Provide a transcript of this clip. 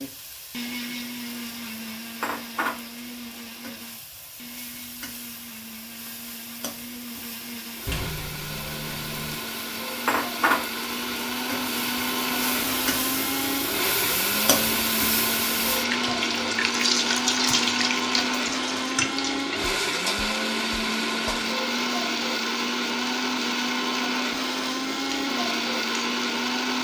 (no speech)